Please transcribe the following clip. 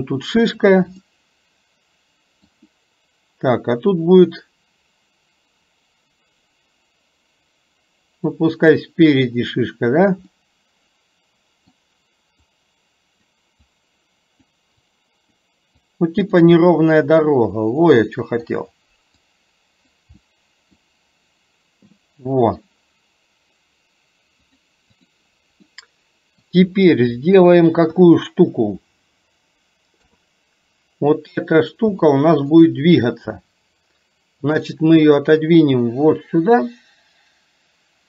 Тут шишка. Так, а тут будет, ну, пускай спереди шишка, да? Ну, типа неровная дорога. Во, я что хотел. Во. Теперь сделаем какую штуку. Вот эта штука у нас будет двигаться. Значит, мы ее отодвинем вот сюда.